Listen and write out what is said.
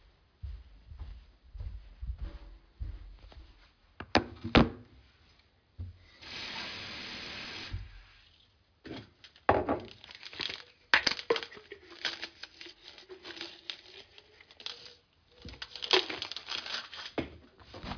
(no speech)